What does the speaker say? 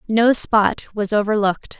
No spot was overlooked.